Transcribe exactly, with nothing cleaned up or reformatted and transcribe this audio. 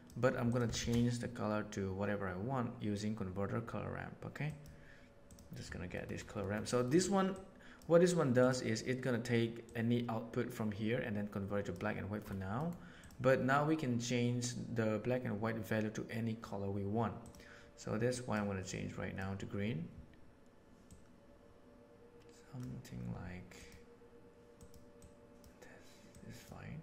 but I'm gonna change the color to whatever I want using converter color ramp. Okay, I'm just gonna get this color ramp. So this one, what this one does is it's gonna take any output from here and then convert it to black and white for now. But now we can change the black and white value to any color we want. So that's why I'm gonna change right now to green. Something like this is fine.